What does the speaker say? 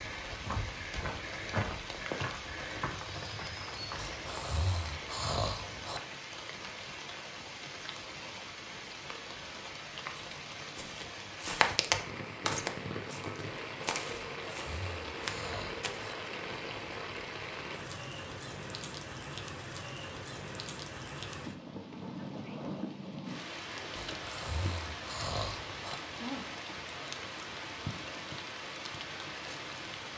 (no speech)